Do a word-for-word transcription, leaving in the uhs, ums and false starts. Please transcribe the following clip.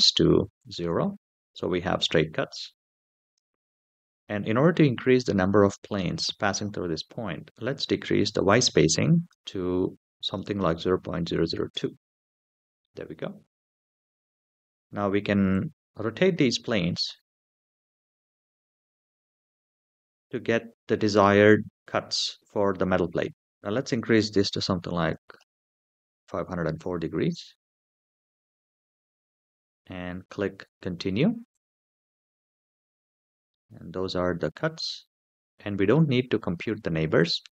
to zero. So we have straight cuts. And in order to increase the number of planes passing through this point, let's decrease the y spacing to something like zero point zero zero two. There we go. Now we can rotate these planes to get the desired cuts for the metal plate. Now let's increase this to something like five hundred four degrees. And click continue. And those are the cuts. And we don't need to compute the neighbors